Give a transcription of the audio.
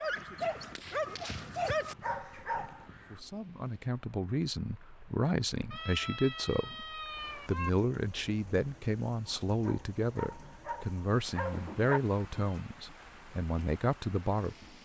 For some unaccountable reason, rising as she did so. The miller and she then came on slowly together, conversing in very low tones, and when they got to the bottom,